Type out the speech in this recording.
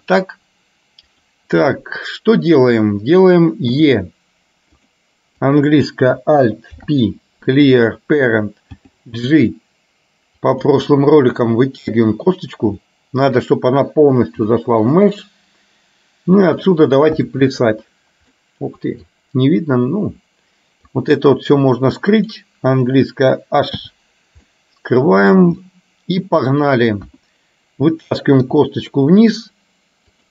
Так, что делаем? Делаем E. Английское Alt-P, Clear Parent, G. По прошлым роликам вытягиваем косточку. Надо, чтобы она полностью зашла в Mesh. Ну и отсюда давайте плясать. Ух ты, не видно? Ну, вот это вот все можно скрыть. Английское H. Скрываем и погнали. Вытаскиваем косточку вниз.